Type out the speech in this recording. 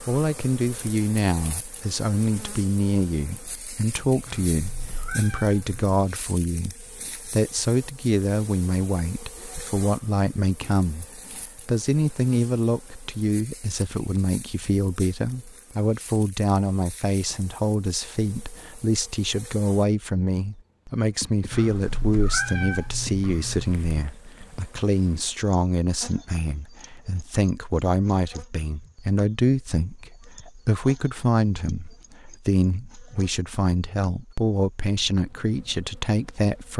All I can do for you now is only to be near you and talk to you and pray to God for you, that so together we may wait for what light may come. Does anything ever look to you as if it would make you feel better? I would fall down on my face and hold his feet, lest he should go away from me. It makes me feel it worse than ever to see you sitting there, a clean, strong, innocent man, and think what I might have been. And I do think, if we could find him, then we should find help, or a passionate creature to take that from.